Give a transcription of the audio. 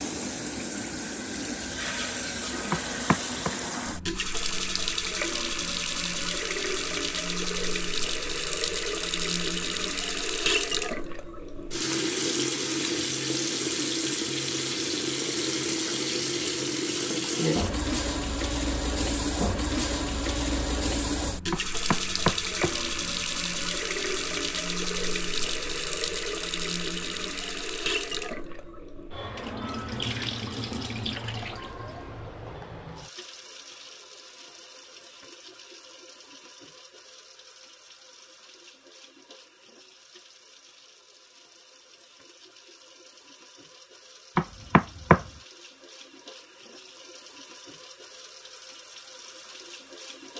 (no speech)